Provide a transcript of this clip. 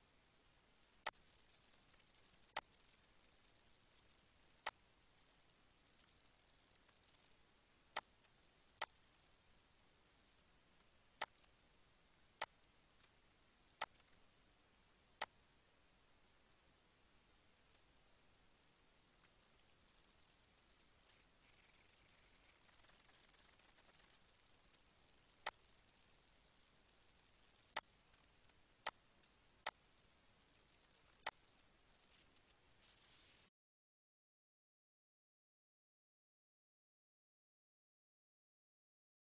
(no speech)